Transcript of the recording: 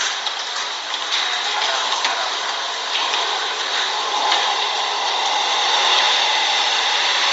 (no speech)